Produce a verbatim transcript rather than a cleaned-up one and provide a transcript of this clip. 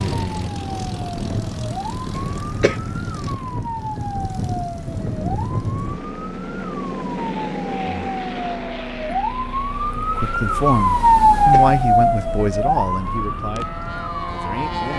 Quickly formed why he went with boys at all, and he replied, "There ain't